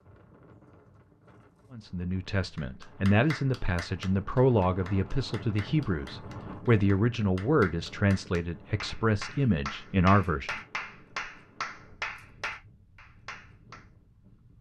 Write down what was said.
In the New Testament, and that is in the passage in the prologue of the Epistle to the Hebrews, where the original word is translated express image in our version.